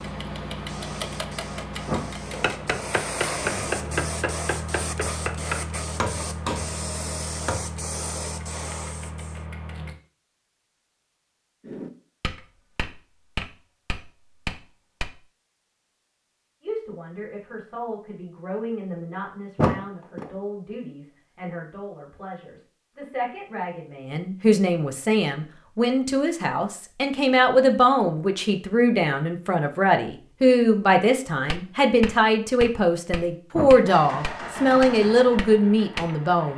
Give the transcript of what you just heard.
Wonder if her soul could be growing in the monotonous round of her dull duties and her duller pleasures. The second ragged man, whose name was Sam, went to his house and came out with a bone which he threw down in front of Ruddy, who, by this time, had been tied to a post in the poor dog, smelling a little good meat on the bone,